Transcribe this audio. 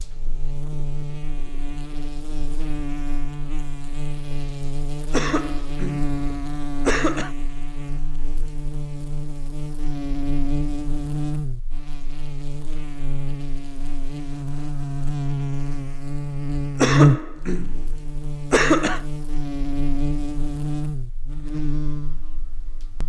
(no speech)